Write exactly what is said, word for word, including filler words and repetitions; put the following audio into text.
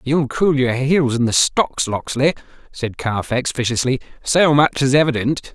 "You'll cool your heels in the stocks, Locksley," said Carfax viciously. "So much is evident.